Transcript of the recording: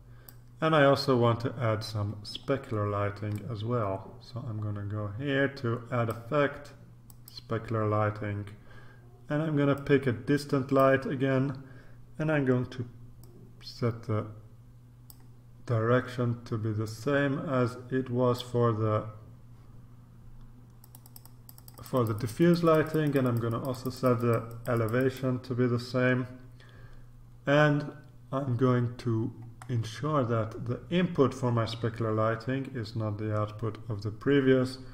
And I also want to add some specular lighting as well. So I'm going to go here to add effect, specular lighting, and I'm going to pick a distant light again, and I'm going to set the direction to be the same as it was for the diffuse lighting, and I'm going to also set the elevation to be the same, and I'm going to ensure that the input for my specular lighting is not the output of the previous,